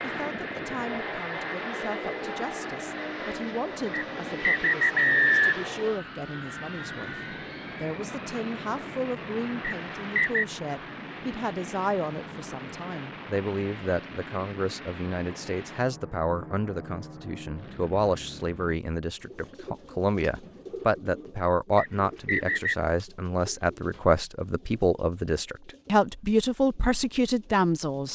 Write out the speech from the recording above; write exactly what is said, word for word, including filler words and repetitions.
He felt that the time had come to give himself up to justice, but he wanted, as the popular saying is, to be sure of getting his money's worth. There was the tin half full of green paint in the tool shed. He'd had his eye on it for some time. They believe that the Congress of the United States has the power under the Constitution to abolish slavery in the District of Columbia, but that the power ought not to be exercised unless at the request of the people of the district. He helped beautiful persecuted damsels